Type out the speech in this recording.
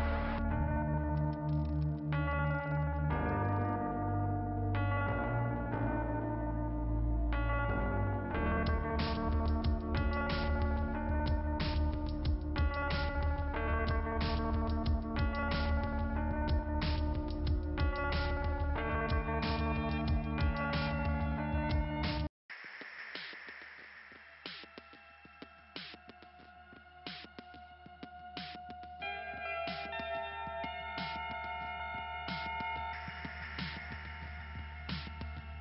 (no speech)